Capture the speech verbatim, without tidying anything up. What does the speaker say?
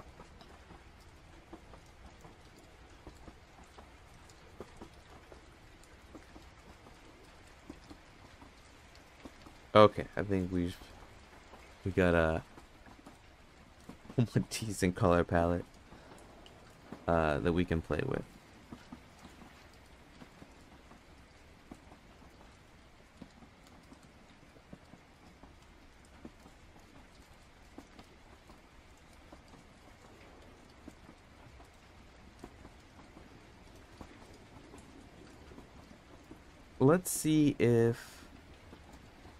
Okay, I think we've we got a, a decent color palette uh, that we can play with. Let's see if